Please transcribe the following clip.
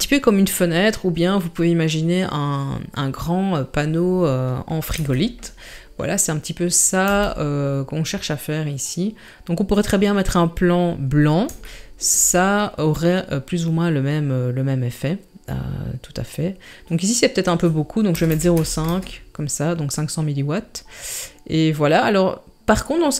peu comme une fenêtre, ou bien vous pouvez imaginer un grand panneau en frigolite. Voilà, c'est un petit peu ça qu'on cherche à faire ici. Donc on pourrait très bien mettre un plan blanc, ça aurait plus ou moins le même effet. Tout à fait. Donc ici c'est peut-être un peu beaucoup, donc je vais mettre 0,5 comme ça, donc 500 mW. Et voilà, alors par contre